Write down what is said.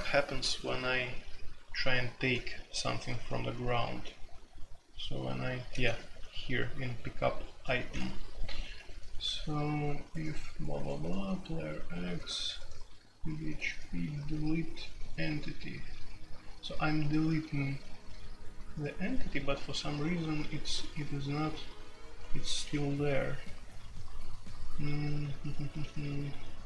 happens when I try and take something from the ground. So when I, here in pickup item. So if blah blah blah player X PHP delete entity. So I'm deleting the entity, but for some reason it's still there.